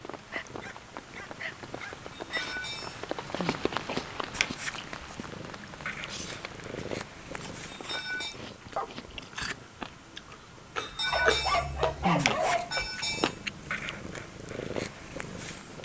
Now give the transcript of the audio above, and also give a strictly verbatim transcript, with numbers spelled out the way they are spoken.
Mm.